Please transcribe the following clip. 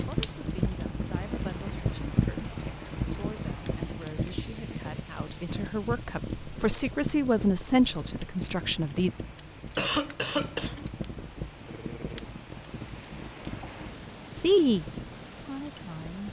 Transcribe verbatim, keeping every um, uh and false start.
While this was being done, Diva bundled her cheese curtains together, stored them, and the roses she had cut out into her work cupboard, for secrecy wasn't essential to the construction of these. See! On a time,